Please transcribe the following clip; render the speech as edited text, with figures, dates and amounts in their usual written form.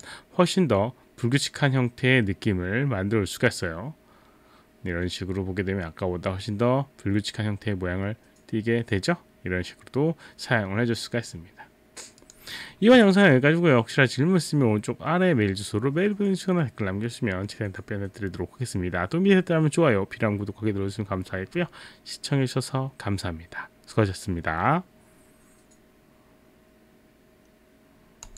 훨씬 더 불규칙한 형태의 느낌을 만들 수가 있어요. 이런 식으로 보게 되면 아까보다 훨씬 더 불규칙한 형태의 모양을 띄게 되죠. 이런 식으로도 사용을 해줄 수가 있습니다. 이번 영상은 여기까지고요. 혹시나 질문 있으면 오른쪽 아래 메일 주소로 메일 보내주시거나 댓글 남겨주시면 최대한 답변해 드리도록 하겠습니다. 도움이 됐다면 좋아요, 필요한 구독하기 눌러주시면 감사하겠고요. 시청해주셔서 감사합니다. 수고하셨습니다.